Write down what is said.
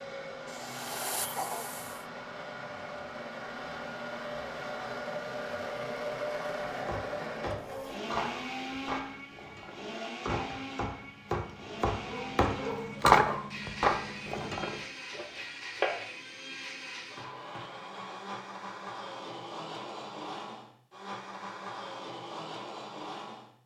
(no speech)